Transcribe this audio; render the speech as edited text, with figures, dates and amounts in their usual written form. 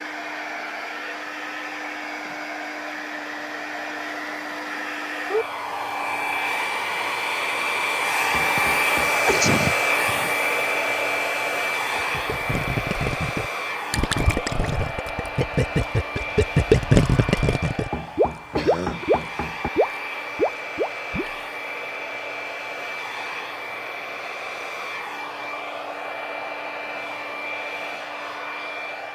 (no speech)